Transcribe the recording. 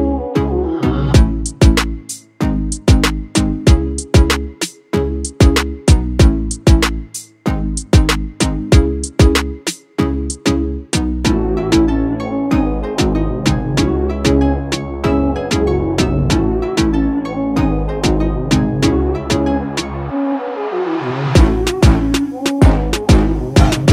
(no speech)